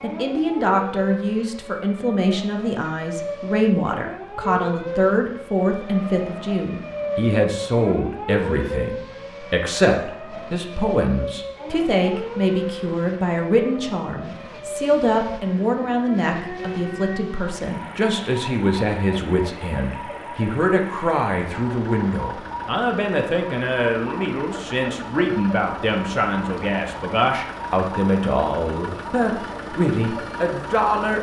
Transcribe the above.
An Indian doctor used for inflammation of the eyes rainwater, caught on the 3rd, 4th, and 5th of June. He had sold everything, except his poems. Toothache may be cured by a written charm, sealed up and worn around the neck of the afflicted person. Just as he was at his wit's end, he heard a cry through the window. I've been thinking a little since reading about them signs of gas, b'gosh. Out them at all. Really, $1